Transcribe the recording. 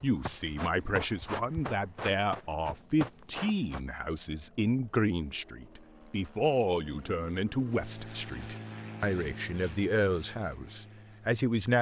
You see, my precious one, that there are 15 houses in Green Street before you turn into West Street. Direction of the Earl's house, as it was now